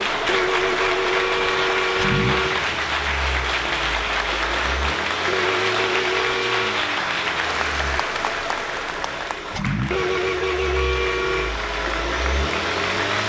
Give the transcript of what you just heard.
(no speech)